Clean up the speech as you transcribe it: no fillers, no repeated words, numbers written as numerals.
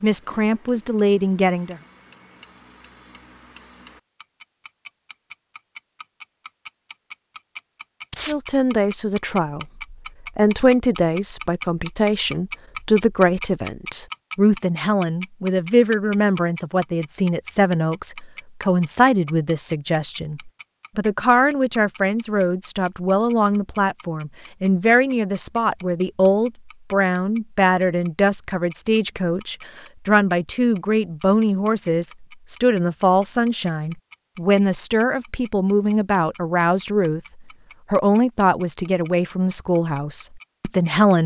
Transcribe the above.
Miss Cramp was delayed in getting to her. Still 10 days to the trial, and 20 days, by computation, to the great event. Ruth and Helen, with a vivid remembrance of what they had seen at Sevenoaks, coincided with this suggestion. But the car in which our friends rode stopped well along the platform and very near the spot where the old, brown, battered, and dust-covered stagecoach, drawn by 2 great bony horses, stood in the fall sunshine. When the stir of people moving about aroused Ruth, her only thought was to get away from the schoolhouse. Ruth and Helen